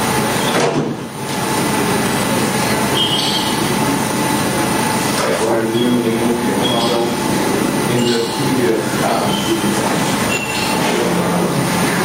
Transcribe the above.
(no speech)